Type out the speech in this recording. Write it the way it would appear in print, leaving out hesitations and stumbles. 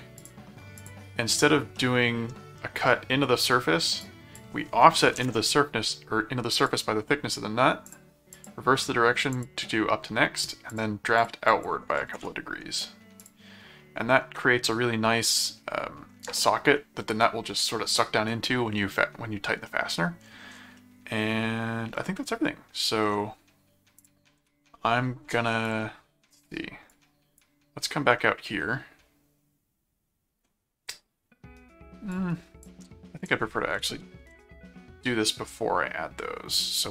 instead of doing a cut into the surface, we offset into the surface by the thickness of the nut, reverse the direction to do up to next, and then draft outward by a couple of degrees. And that creates a really nice socket that the nut will just sort of suck down into when you tighten the fastener. And I think that's everything. So I'm gonna see. Let's come back out here. I think I prefer to actually do this before I add those. So